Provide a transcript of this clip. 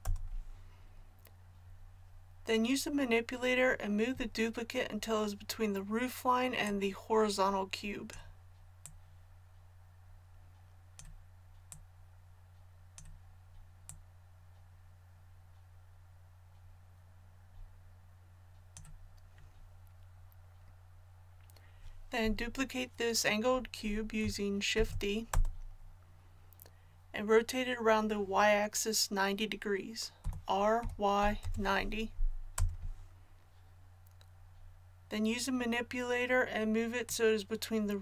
Then use the manipulator and move the duplicate until it is between the roof line and the horizontal cube. Then duplicate this angled cube using Shift D and rotate it around the y-axis 90 degrees. RY 90. Then use a manipulator and move it so it is between the